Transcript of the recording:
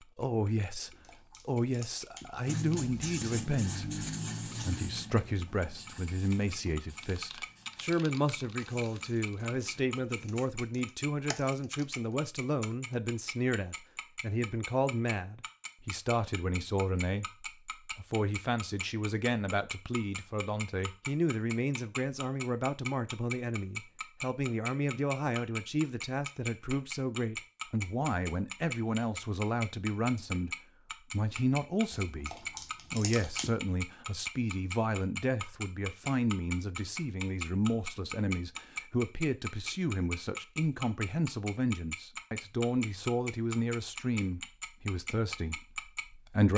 Oh yes, I do indeed repent." And he struck his breast with his emaciated fist. Sherman must have recalled, too, how his statement that the North would need 200,000 troops in the West alone had been sneered at, and he had been called mad. He started when he saw Renée, for he fancied she was again about to plead for Dante. He knew the remains of Grant's army were about to march upon the enemy, helping the Army of the Ohio to achieve the task that had proved so great. And why, when everyone else was allowed to be ransomed, might he not also be? Oh yes, certainly, a speedy, violent death would be a fine means of deceiving these remorseless enemies, who appeared to pursue him with such incomprehensible vengeance. At dawn he saw that he was near a stream. He was thirsty, and